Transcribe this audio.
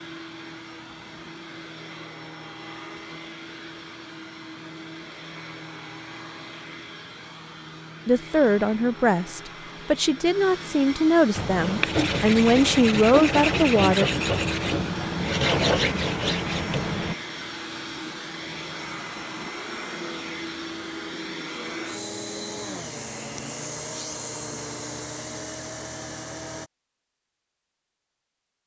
the third on her breast, but she did not seem to notice them, and when she rose out of the water